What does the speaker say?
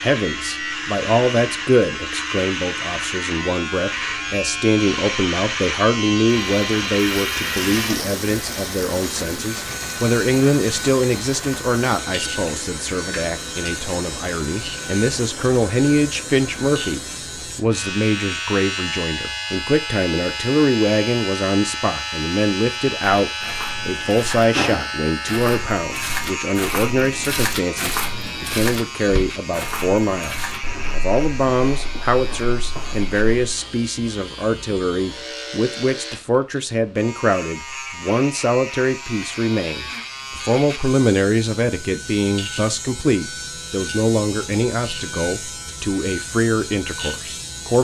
"Heavens! By all that's good!" exclaimed both officers in one breath, as standing open-mouthed they hardly knew whether they were to believe the evidence of their own senses. "Whether England is still in existence or not, I suppose," said Servadac in a tone of irony. "And this is Colonel Heneage Finch Murphy," was the Major's grave rejoinder. In quick time an artillery wagon was on the spot, and the men lifted out a full-size shot weighing 200 pounds, which under ordinary circumstances the cannon would carry about 4 miles. Of all the bombs, howitzers, and various species of artillery with which the fortress had been crowded, one solitary piece remained. The formal preliminaries of etiquette being thus complete, there was no longer any obstacle to a freer intercourse.